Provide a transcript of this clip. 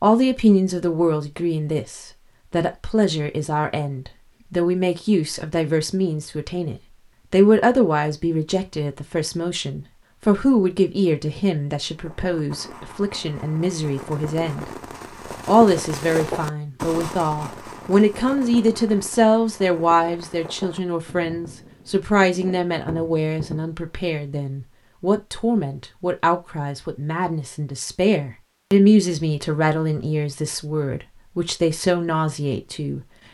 All the opinions of the world agree in this, that pleasure is our end, though we make use of diverse means to attain it. They would otherwise be rejected at the first motion. For who would give ear to him that should propose affliction and misery for his end? All this is very fine, but withal, when it comes either to themselves, their wives, their children, or friends, surprising them at unawares and unprepared, then what torment, what outcries, what madness and despair! It amuses me to rattle in ears this word, which they so nauseate to,